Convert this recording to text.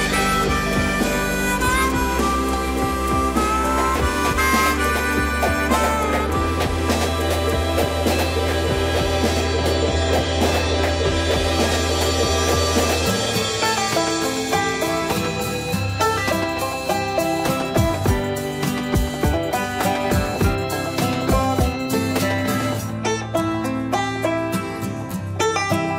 (no speech)